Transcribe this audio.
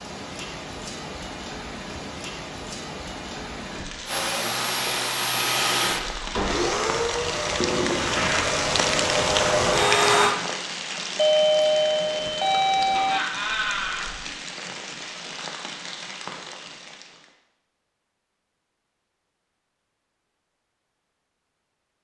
(no speech)